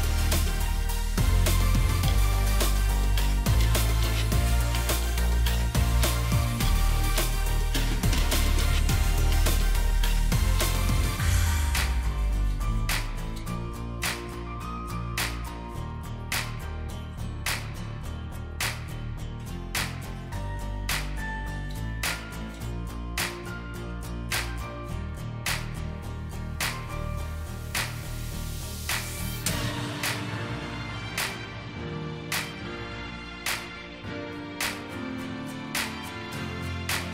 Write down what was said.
(no speech)